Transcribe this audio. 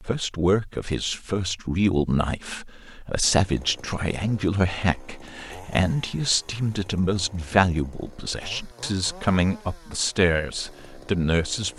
First work of his first real knife, a savage triangular hack, and he esteemed it a most valuable possession. This is coming up the stairs. The nurse's